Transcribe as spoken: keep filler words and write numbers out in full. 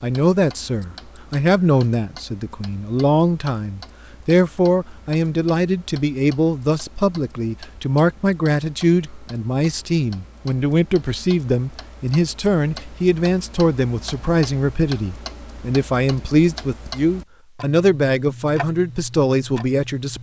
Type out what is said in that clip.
"I know that, sir, I have known that," said the queen, "a long time; therefore I am delighted to be able thus publicly to mark my gratitude and my esteem." When De Winter perceived them, in his turn he advanced toward them with surprising rapidity. "And if I am pleased with you, another bag of five hundred pistoles will be at your disposal."